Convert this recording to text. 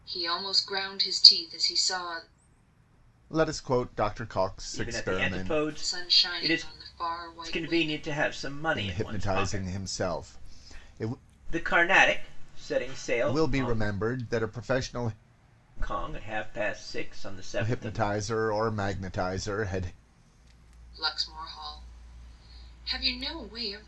He almost ground his teeth as he saw... Let us quote Dr. Koch's experiment. Even at the antipodes, it is convenient to have some money in hypnotizing himself. The Carnatic, setting sail... It will be remembered that a professional... Kong at 6:30 on the 7th... hypnotizer or magnetizer had... Luxmore Hall. Have you no way of